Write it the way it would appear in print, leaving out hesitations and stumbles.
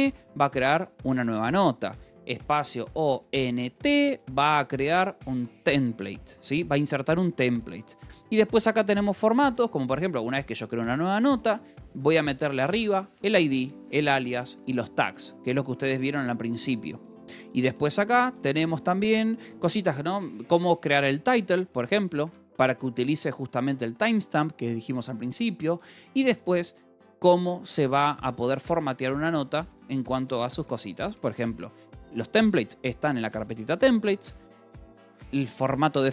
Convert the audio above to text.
va a crear una nueva nota. Espacio ONT va a crear un template, ¿sí? Va a insertar un template. Y después acá tenemos formatos, como por ejemplo, una vez que yo creo una nueva nota, voy a meterle arriba el ID, el alias y los tags, que es lo que ustedes vieron al principio. Y después acá tenemos también cositas, ¿no? Cómo crear el title, por ejemplo, para que utilice justamente el timestamp que dijimos al principio. Y después cómo se va a poder formatear una nota en cuanto a sus cositas. Por ejemplo, los templates están en la carpetita templates. El formato de